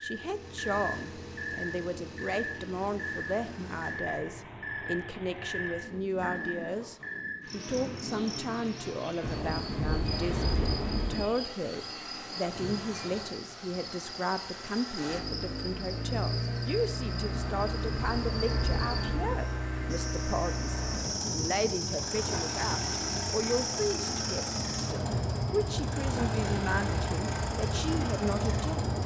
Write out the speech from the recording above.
She had charm, and there was a great demand for that nowadays in connection with new ideas. He talked some time to Olive about Mount Desert and told her that in his letters he had described the company at the different hotels. "You seem to have started a kind of lecture out here, Mr. Pardons. Ladies had better look out, or you'll freeze to death." Which she presently reminded him that she had not objected.